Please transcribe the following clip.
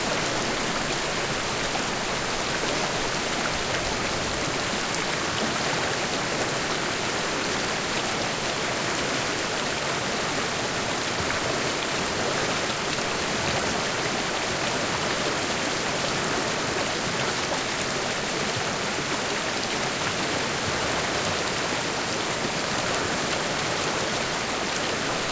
(no speech)